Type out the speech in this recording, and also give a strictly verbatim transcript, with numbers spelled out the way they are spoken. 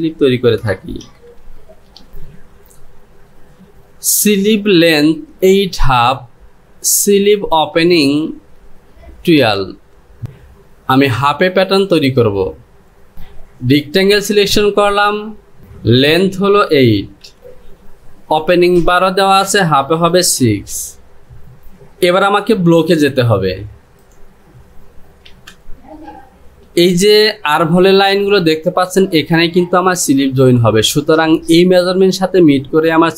Slip তৈরি করে থাকি। Slip length eight half, slip opening twelve. আমি হাফে প্যাটার্ন তৈরি করব। রেক্ট্যাঙ্গেল সিলেকশন করলাম, লেন্থ হলো এইট, ওপেনিং বারো দেওয়া আছে, হাফে হবে সিক্স। এবার আমাকে ব্লকে যেতে হবে। এই যে আর ভলের লাইনগুলো দেখতে পাচ্ছেন, এখানে কিন্তু আমার স্লিপ জয়েন হবে, সুতরাং এই মেজারমেন্ট সাথে মিট করে আমার